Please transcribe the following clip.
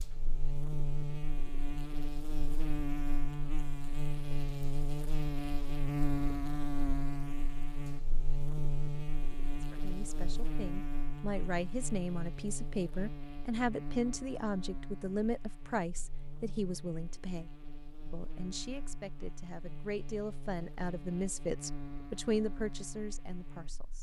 Any special thing might write his name on a piece of paper and have it pinned to the object with the limit of price that he was willing to pay. And she expected to have a great deal of fun out of the misfits between the purchasers and the parcels.